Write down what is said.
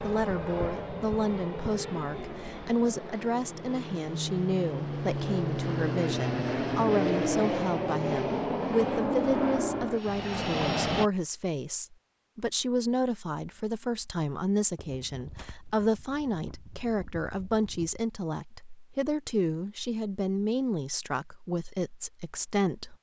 The letter bore the London postmark, and was addressed in a hand she knew, that came into her vision, already so held by him, with the vividness of the writer's voice or his face. But she was notified for the first time on this occasion of the finite character of Bunchie's intellect. Hitherto she had been mainly struck with its extent.